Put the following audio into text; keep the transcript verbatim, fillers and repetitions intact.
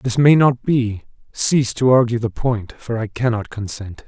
This may not be. Cease to argue the point, for I cannot consent.